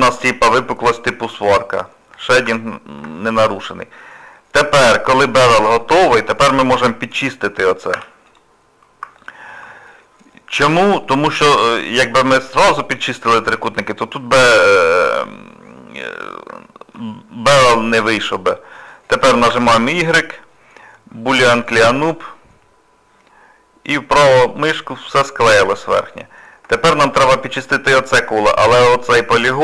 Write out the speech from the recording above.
У нас типа випуклость типу сварка. Шейдінг не нарушений. Тепер, коли бевел готовий, тепер ми можемо підчистити оце. Чому? Тому що, якби ми одразу підчистили трикутники, то тут бевел не вийшов би. Тепер нажимаємо Y, Boolean cleanup, і вправо мишку все склеїлось верхнє. Тепер нам треба підчистити оце коло, але оцей полігон